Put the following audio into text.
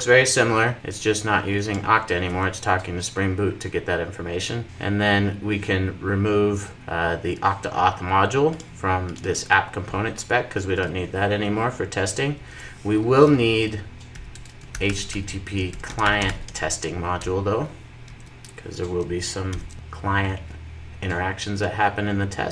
It's very similar, it's just not using Okta anymore, it's talking to Spring Boot to get that information. And then we can remove the Okta Auth module from this app component spec because we don't need that anymore for testing. We will need HTTP client testing module though, because there will be some client interactions that happen in the test.